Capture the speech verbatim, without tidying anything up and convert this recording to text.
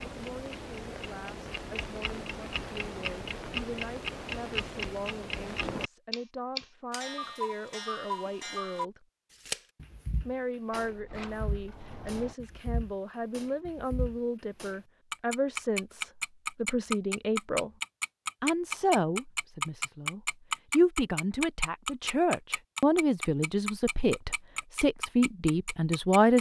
Morning seemed to last as mornings must do live, even nights never so long and anxious, and it dawned fine and clear over a white world. Mary, Margaret, and Nellie, and Missus Campbell had been living on the Little Dipper ever since the preceding April. "And so," said Missus Lowe, "you've begun to attack the church." One of his villages was a pit, six feet deep and as wide as